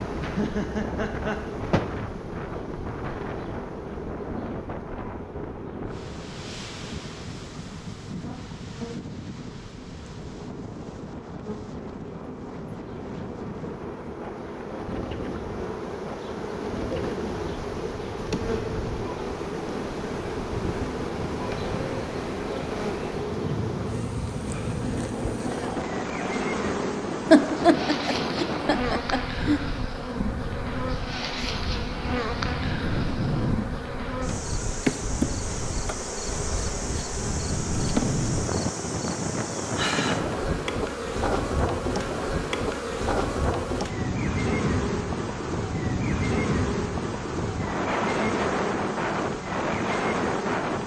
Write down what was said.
(no speech)